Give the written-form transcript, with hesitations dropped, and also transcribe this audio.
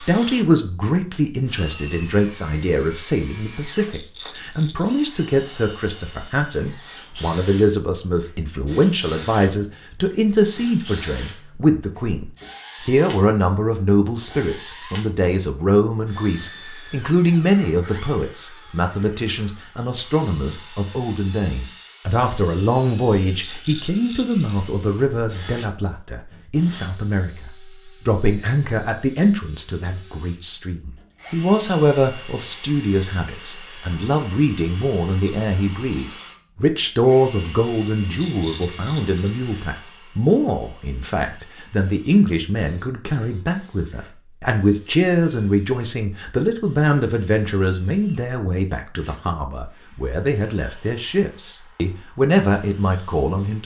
Doughty was greatly interested in Drake's idea of sailing the Pacific and promised to get Sir Christopher Hatton, one of Elizabeth's most influential advisors, to intercede for Drake with the Queen. Here were a number of noble spirits from the days of Rome and Greece, including many of the poets, mathematicians, and astronomers of olden days. And after a long voyage, he came to the mouth of the River de la Plata in South America, dropping anchor at the entrance to that great stream. He was, however, of studious habits and loved reading more than the air he breathed. Rich stores of gold and jewels were found in the mule path, more, in fact, than the English men could carry back with them. And with cheers and rejoicing, the little band of adventurers made their way back to the harbor, where they had left their ships, whenever it might call on him